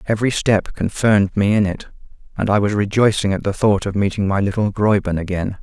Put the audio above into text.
Every step confirmed me in it, and I was rejoicing at the thought of meeting my little Gräuben again.